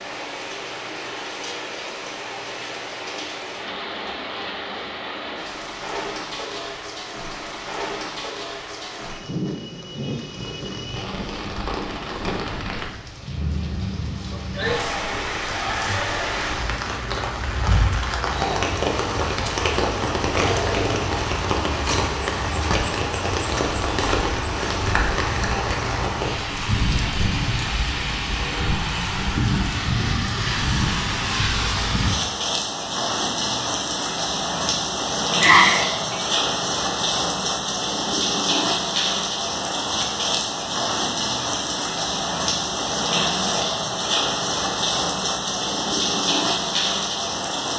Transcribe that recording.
(no speech)